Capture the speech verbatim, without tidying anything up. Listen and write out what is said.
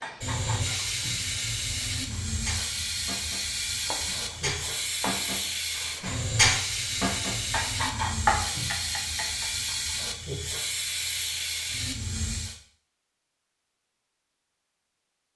Oops.